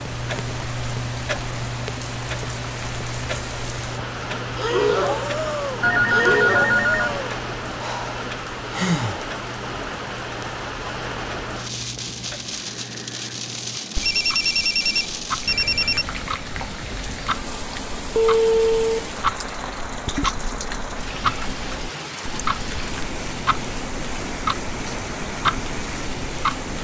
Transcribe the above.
(no speech)